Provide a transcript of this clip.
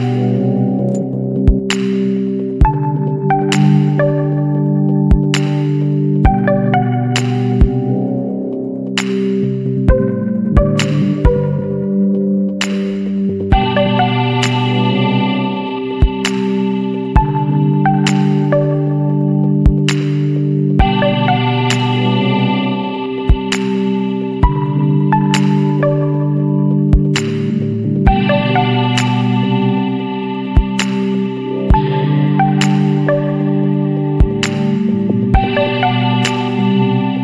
(no speech)